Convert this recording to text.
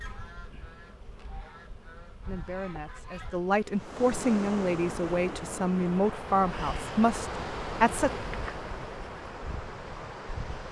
And baronets, as delight in forcing young ladies away to some remote farmhouse, must, at such